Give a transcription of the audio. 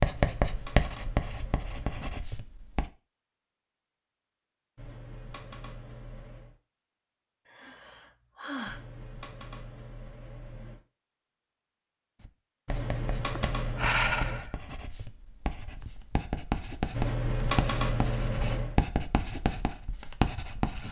(no speech)